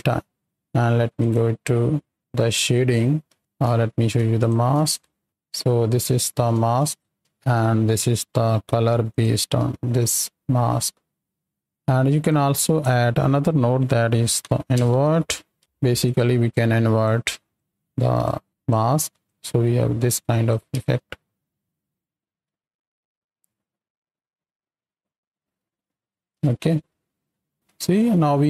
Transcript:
done. And let me go to the shading. Let me show you the mask. So this is the mask, and this is the color based on this mask. And you can also add another node, that is the invert. Basically we can invert the mask, so we have this kind of effect. Okay, see, now we